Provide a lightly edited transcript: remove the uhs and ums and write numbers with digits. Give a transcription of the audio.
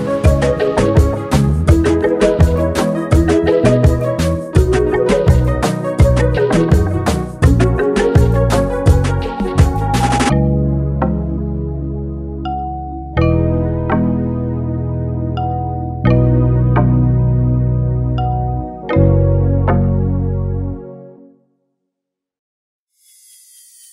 (no speech)